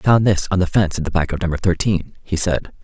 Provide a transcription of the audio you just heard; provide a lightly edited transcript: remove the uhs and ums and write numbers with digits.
"Found this on the fence at the back of number 13, he said.